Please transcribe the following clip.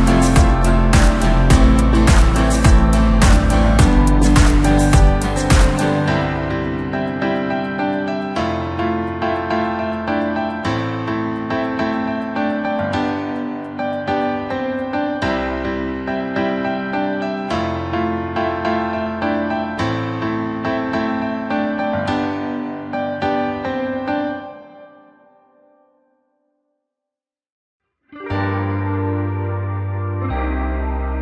(no speech)